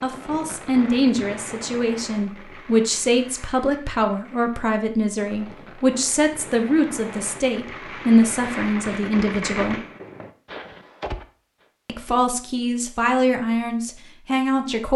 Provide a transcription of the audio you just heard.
a false and dangerous situation, which sates public power or private misery, which sets the roots of the state in the sufferings of the individual. Take false keys, file your irons, hang out your